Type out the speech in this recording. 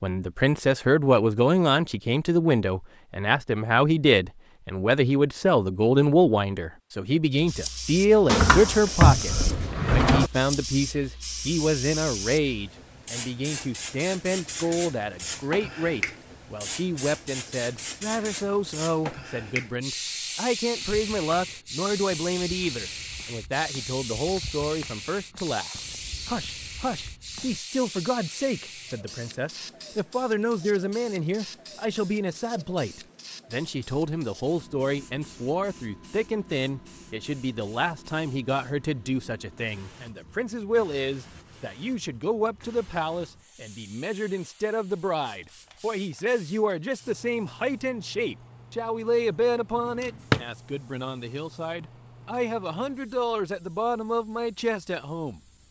When the princess heard what was going on, she came to the window and asked him how he did, and whether he would sell the golden wool winder. So he began to feel and search her pockets. When he found the pieces, he was in a rage, and began to stamp and scold at a great rate, while she wept and said, "Rather so, said Gudbrand. "I can't praise my luck, nor do I blame it either." And with that he told the whole story from first to last. "Hush, hush! Be still, for God's sake," said the princess. "If father knows there is a man in here, I shall be in a sad plight." Then she told him the whole story, and swore through thick and thin it should be the last time he got her to do such a thing. "And the prince's will is that you should go up to the palace and be measured instead of the bride, for he says you are just the same height and shape." "Shall we lay a bet upon it?" asked Gudbrand on the hillside. "I have $100 at the bottom of my chest at home."